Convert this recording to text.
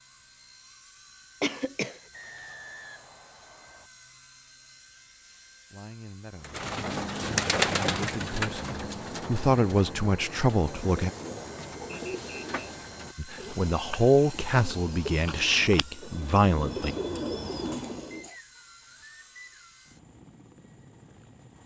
Lying in a meadow, a wicked person, who thought it was too much trouble to look at when the whole castle began to shake violently.